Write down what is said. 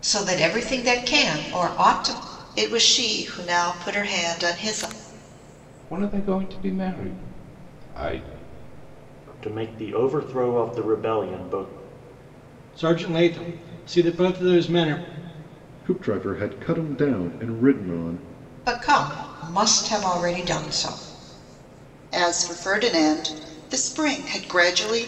so that everything that can, or ought to... It was she who now put her hand on his arm. When are they going to be married? To make the overthrow of the rebellion, both... Sergeant Latham, see that both of those men are... Hoopdriver had cut him down and ridden on. But Come must have already done so. As for Ferdinand, the spring had gradually